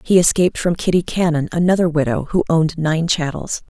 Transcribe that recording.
He escaped from Kitty Cannon, another widow who owned 9 chattels.